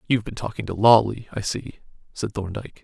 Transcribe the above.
"You've been talking to Lolly, I see," said Thorndyke.